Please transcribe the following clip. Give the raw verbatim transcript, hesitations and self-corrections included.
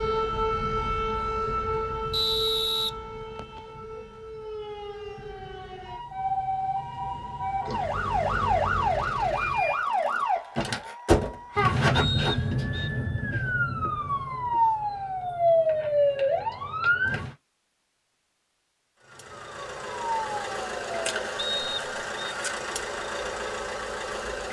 (no speech)